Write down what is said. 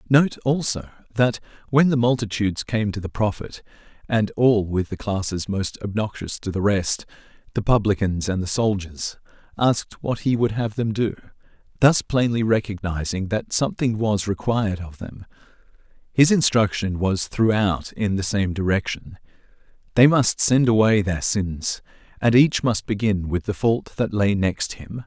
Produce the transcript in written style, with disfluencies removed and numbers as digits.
Note also that when the multitudes came to the prophet, and all with the classes most obnoxious to the rest, the publicans and the soldiers, asked what he would have them do, thus plainly recognizing that something was required of them. His instruction was throughout in the same direction. They must send away their sins, and each must begin with the fault that lay next him.